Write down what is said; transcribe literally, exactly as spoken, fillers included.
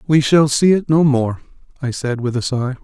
We shall see it no more, I said with a sigh.